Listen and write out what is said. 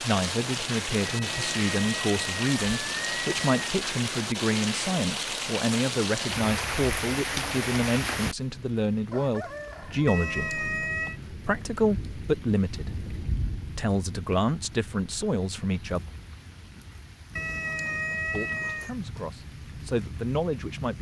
Neither did he appear to have pursued any course of reading which might fit him for a degree in science, or any other recognised portal which would give him an entrance into the learned world. Geology. Practical, but limited. Tells at a glance different soils from each other. Which comes across, so that the knowledge which might be